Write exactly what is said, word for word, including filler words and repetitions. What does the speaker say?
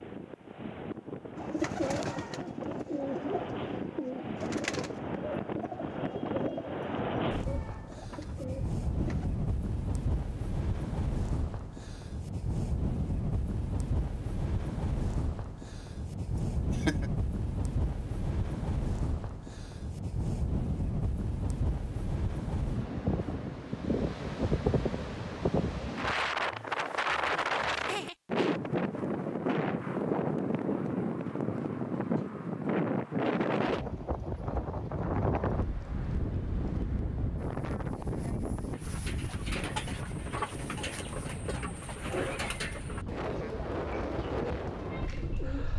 (no speech)